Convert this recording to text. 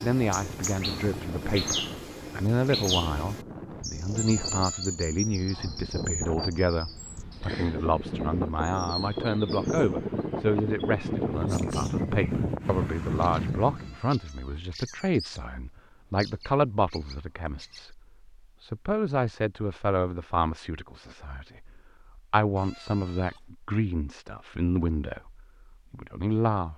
Then the ice began to drip through the paper, and in a little while, the underneath part of the Daily News had disappeared altogether. Tucking the lobster under my arm, I turned the block over, so that it rested on another part of the paper. Probably the large block in front of me was just a trade sign, like the coloured bottles at a chemist's. Suppose I said to a fellow of the Pharmaceutical Society, "I want some of that green stuff in the window." He would only laugh